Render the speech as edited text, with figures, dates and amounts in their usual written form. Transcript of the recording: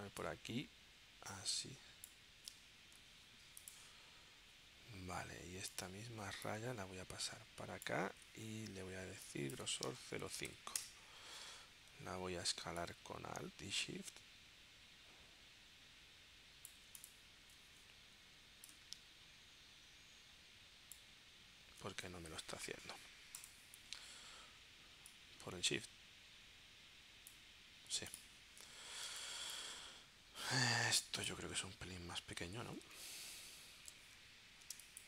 por aquí, así. Vale, y esta misma raya la voy a pasar para acá y le voy a decir grosor 0,5. La voy a escalar con Alt y Shift. Porque no me lo está haciendo. Por el Shift. Sí. Esto yo creo que es un pelín más pequeño, ¿no?